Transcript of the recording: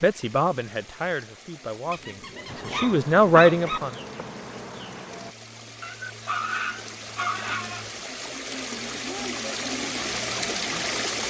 Betsy Bobbin had tired her feet by walking, so she was now riding upon them.